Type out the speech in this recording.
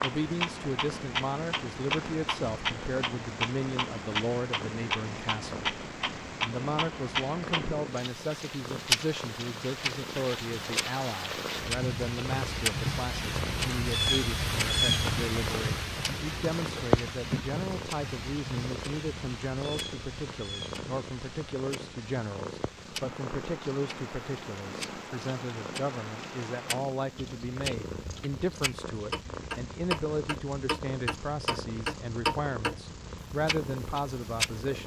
Obedience to a distant monarch was liberty itself compared with the dominion of the lord of the neighboring castle. And the monarch was long compelled by necessities of position to exert his authority as the ally, rather than the master of the classes whom he had aided in effecting their liberation. He demonstrated that the general type of reasoning is neither from generals to particulars, nor from particulars to generals, but from particulars to particulars. Representative government is at all likely to be made. Indifference to it, and inability to understand its processes and requirements, rather than positive opposition,